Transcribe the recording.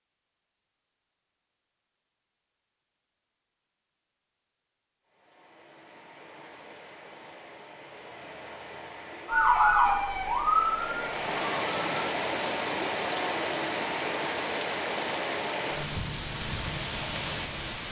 (no speech)